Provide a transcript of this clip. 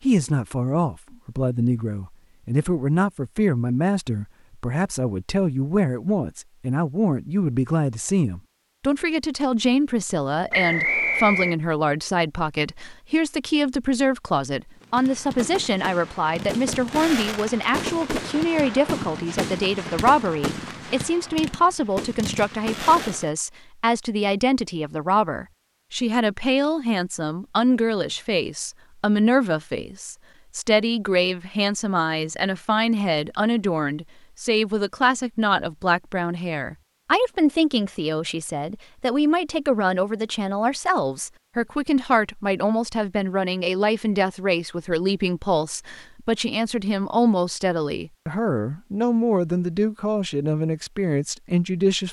"He is not far off," replied the negro, "and if it were not for fear of my master, perhaps I would tell you where at once, and I warrant you would be glad to see him." "Don't forget to tell Jane, Priscilla, and," fumbling in her large side pocket, "here's the key of the preserve closet." On the supposition, I replied, that Mr. Hornby was in actual pecuniary difficulties at the date of the robbery, it seems to me possible to construct a hypothesis as to the identity of the robber. She had a pale, handsome, ungirlish face, a Minerva face, steady, grave, handsome eyes, and a fine head unadorned, save with a classic knot of black-brown hair. "I have been thinking, Theo," she said, "that we might take a run over the channel ourselves." Her quickened heart might almost have been running a life-and-death race with her leaping pulse, but she answered him almost steadily. "Her, no more than the due caution of an experienced and judicious